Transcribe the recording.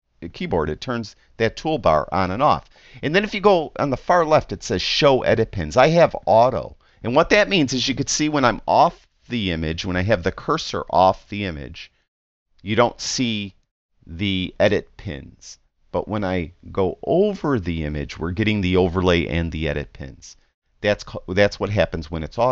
keyboard, it turns that toolbar on and off. And then if you go on the far left, it says Show Edit Pins. I have Auto. And what that means is you could see when I'm off the image, when I have the cursor off the image, you don't see the edit pins. But when I go over the image, we're getting the overlay and the edit pins. That's what happens when it's auto.